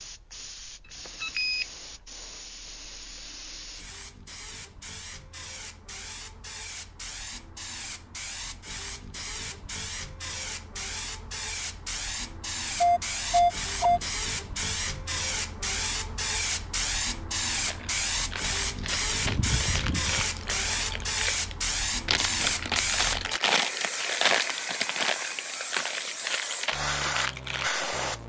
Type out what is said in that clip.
(no speech)